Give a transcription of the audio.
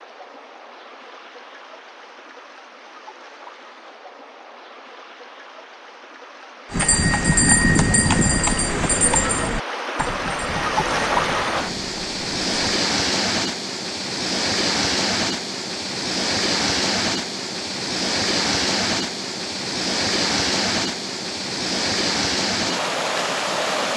(no speech)